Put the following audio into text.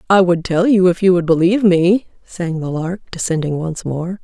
"I would tell you if you would believe me," sang the lark, descending once more.